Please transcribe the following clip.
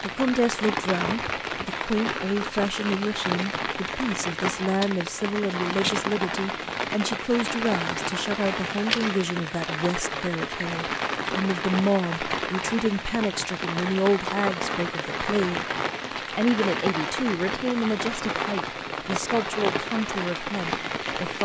The contest looked round, the quaint old-fashioned Egyptian, the peace of this land of civil and religious liberty, and she closed her eyes to shut out the haunting vision of that West Barricade, and of the mob retreating panic-stricken when the old hag spoke of the plague, and even at 82 retained the majestic height, the sculptural contour of head, the